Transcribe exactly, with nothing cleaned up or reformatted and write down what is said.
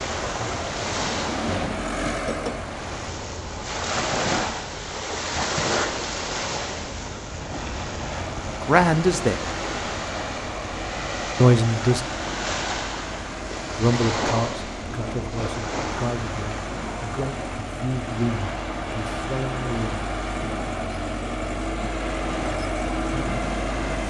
Grand as they. Noise in the distance. Rumble of carts, country of horses, crowded there, a great confused wind was flowing away.